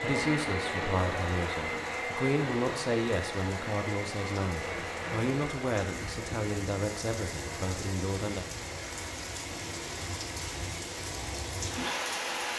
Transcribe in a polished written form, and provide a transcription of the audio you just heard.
"It is useless," replied Henrietta. "The Queen will not say yes when the Cardinal says no. Are you not aware that this Italian directs everything, both indoors and out?"